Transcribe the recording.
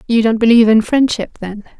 You don't believe in friendship, then?